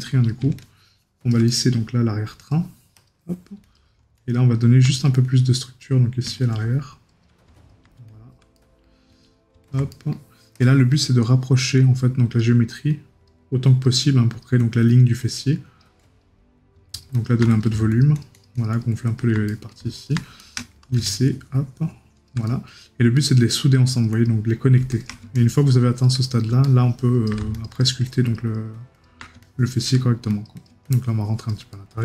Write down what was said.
rien du coup. On va laisser donc là l'arrière-train. Et là on va donner juste un peu plus de structure, donc ici à l'arrière. Voilà. Hop. Et là le but c'est de rapprocher en fait donc la géométrie autant que possible hein, pour créer donc la ligne du fessier. Donc là donner un peu de volume. Voilà, gonfler un peu les parties ici. Lisser, hop. Voilà. Et le but c'est de les souder ensemble, vous voyez, donc de les connecter. Et une fois que vous avez atteint ce stade-là, là on peut après sculpter donc le fessier correctement, quoi. Donc là on va rentrer un petit peu à l'intérieur.